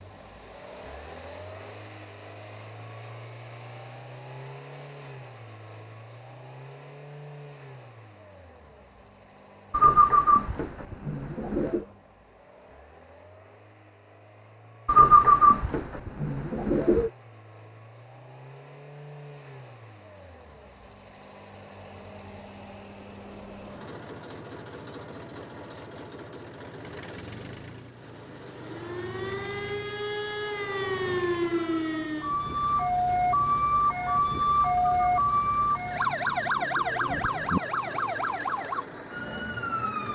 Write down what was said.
(no speech)